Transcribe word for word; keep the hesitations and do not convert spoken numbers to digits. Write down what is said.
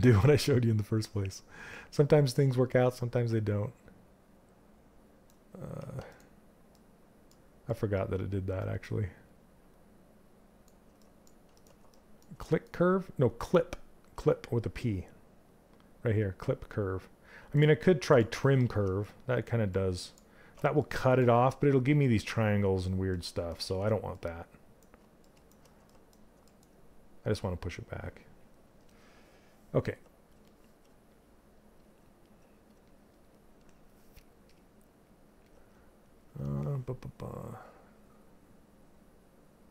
do what I showed you in the first place. Sometimes things work out, sometimes they don't. Uh, I forgot that it did that actually. Click curve? No, clip. Clip with a P. Right here, clip curve. I mean, I could try trim curve. That kind of does. That will cut it off, but it'll give me these triangles and weird stuff, so I don't want that. I just want to push it back. Okay. Uh, bu bu bu.